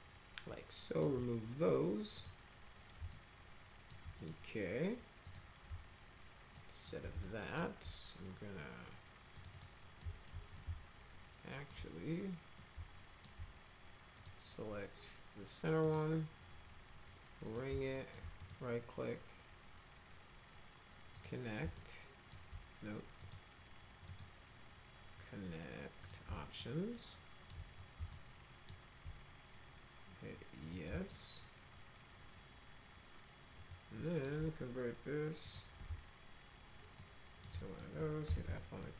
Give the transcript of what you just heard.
like so. Remove those. Okay. Instead of that, I'm gonna actually select the center one, ring it, right click, connect, nope, connect options, hit yes, and then convert this to one of those, hit F on the